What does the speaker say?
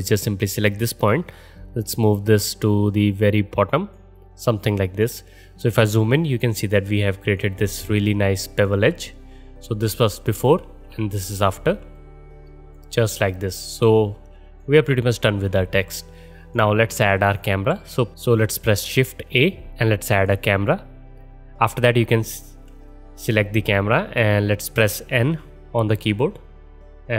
Just simply select this point. Let's move this to the very bottom, something like this. So if I zoom in, you can see that we have created this really nice bevel edge. So this was before and this is after, just like this. So we are pretty much done with our text. Now let's add our camera. So let's press Shift A and let's add a camera. After that, you can select the camera and let's press N on the keyboard